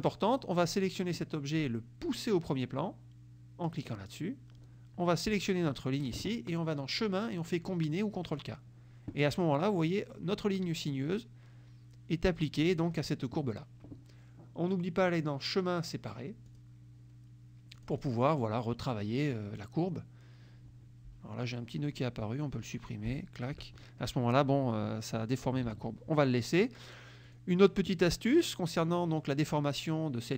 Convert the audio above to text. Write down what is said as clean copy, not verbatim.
importante, on va sélectionner cet objet et le pousser au premier plan en cliquant là-dessus. On va sélectionner notre ligne ici et on va dans chemin et on fait combiner ou CTRL-K. Et à ce moment-là, vous voyez, notre ligne sinueuse est appliquée donc à cette courbe-là. On n'oublie pas d'aller dans chemin séparé pour pouvoir voilà, retravailler la courbe. Alors là, j'ai un petit nœud qui est apparu, on peut le supprimer, clac. À ce moment-là, bon, ça a déformé ma courbe. On va le laisser. Une autre petite astuce concernant donc la déformation de cette